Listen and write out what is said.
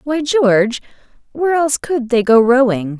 "Why, George, where else could they go rowing?"